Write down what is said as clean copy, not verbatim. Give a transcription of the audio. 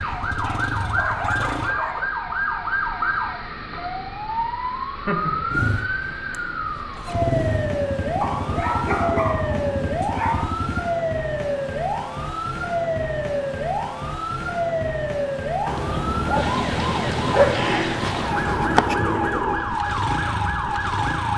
(no speech)